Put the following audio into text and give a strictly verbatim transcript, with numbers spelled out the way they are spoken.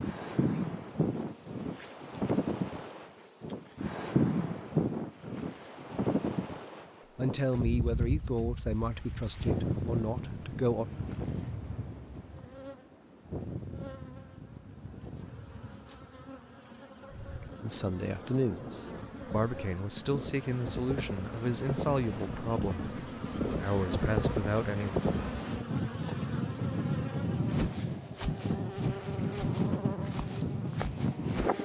and tell me whether he thought they might be trusted or not to go on. Sunday afternoons. Barbicane was still seeking the solution of his insoluble problem. Hours passed without any